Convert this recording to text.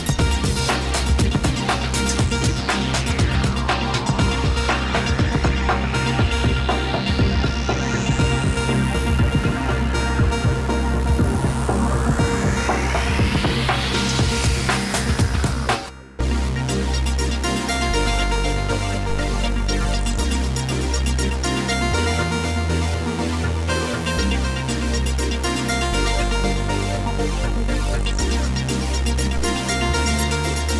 (no speech)